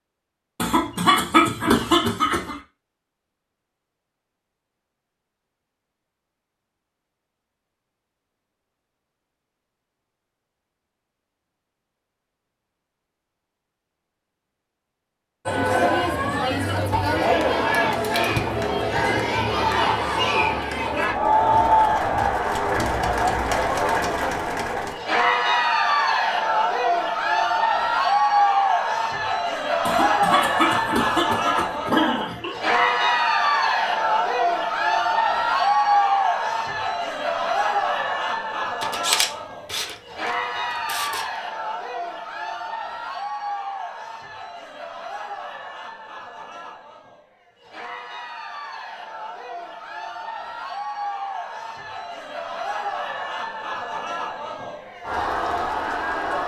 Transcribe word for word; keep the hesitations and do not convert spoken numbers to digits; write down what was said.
(no speech)